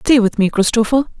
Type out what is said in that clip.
Stay with me, Christopher.